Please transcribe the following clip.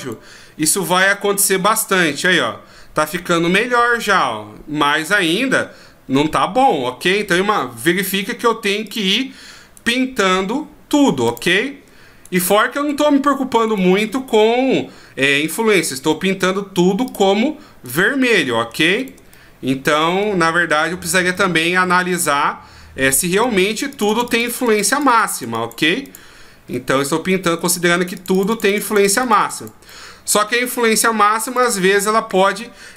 isso vai acontecer bastante. Aí, ó, tá ficando melhor já, ó, mas ainda não tá bom, ok? Então verifica que eu tenho que ir pintando tudo, ok? E fora que eu não tô me preocupando muito com influência, estou pintando tudo como vermelho, ok? Então, na verdade, eu precisaria também analisar se realmente tudo tem influência máxima, ok? Então, eu estou pintando considerando que tudo tem influência máxima. Só que a influência máxima, às vezes, ela pode